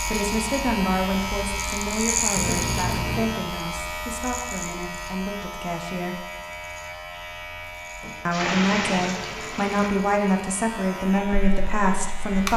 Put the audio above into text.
But as Mr. Dunbar went towards the familiar parlor at the back of the banking house, he stopped for a minute and looked at the cashier. Hour in that day might not be wide enough to separate the memory of the past from the